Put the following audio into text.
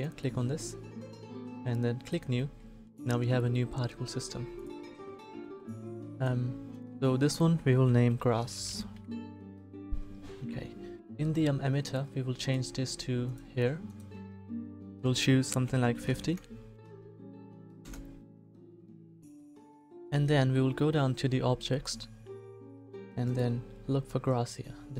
click on this and then click new. Now we have a new particle system. So this one we will name grass. Okay, in the emitter we will change this to here. We'll choose something like 50. And then we will go down to the objects and then look for grass here.